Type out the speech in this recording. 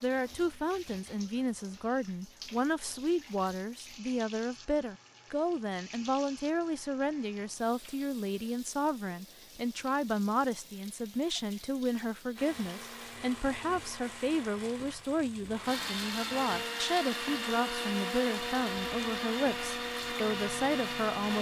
There are 2 fountains in Venus's garden, one of sweet waters, the other of bitter. Go then, and voluntarily surrender yourself to your lady and sovereign, and try by modesty and submission to win her forgiveness, and perhaps her favor will restore you the husband you have lost. Shed a few drops from the bitter fountain over her lips, though the sight of her almost